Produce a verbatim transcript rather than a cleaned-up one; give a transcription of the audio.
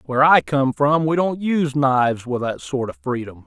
Where I come from, we don't use knives with that sort of freedom.